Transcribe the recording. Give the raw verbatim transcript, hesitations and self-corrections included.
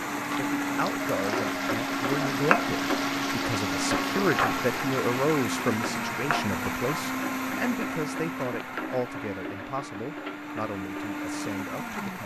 But the outguards were neglected because of the security that here arose from the situation of the place, and because they thought it altogether impossible not only to ascend up to the